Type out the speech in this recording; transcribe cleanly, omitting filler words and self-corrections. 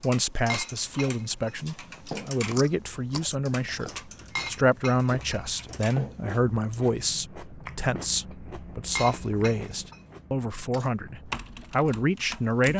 Once past this field inspection, I would rig it for use under my shirt, strapped around my chest. Then I heard my voice, tense, but softly raised. Over 400. I would reach Nareda